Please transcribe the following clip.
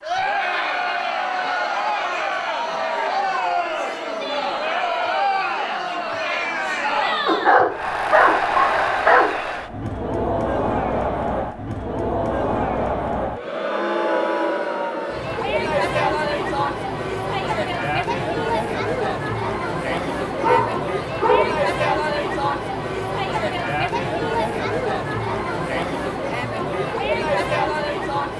(no speech)